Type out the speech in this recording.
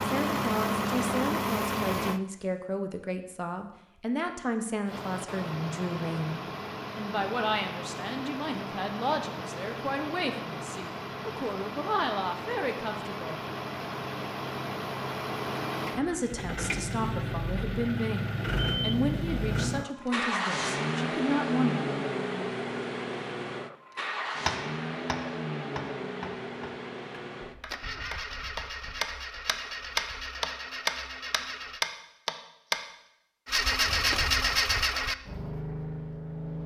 Santa Claus killed Jimmy Scarecrow with a great sob, and that time Santa Claus heard him and drew rein. And by what I understand, you might have had lodgings there quite away from the sea. A quarter of a mile off, very comfortable. Emma's attempts to stop her father had been vain, and when he had reached such a point as this, she could not wonder.